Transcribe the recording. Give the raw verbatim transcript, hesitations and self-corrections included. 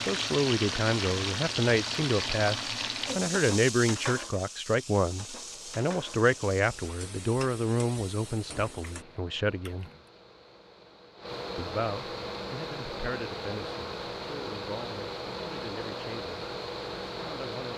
So slowly did time go that half the night seemed to have passed when I heard a neighboring church clock strike one, and almost directly afterward the door of the room was opened stealthily and was shut again. It was about, and had been prepared to defend itself, so it was involved in every chamber.